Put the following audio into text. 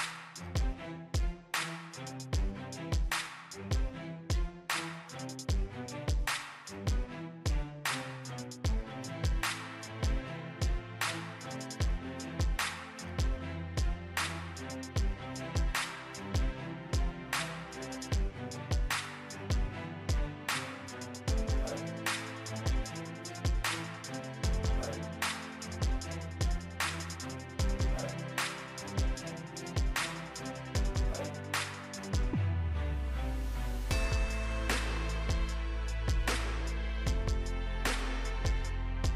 (no speech)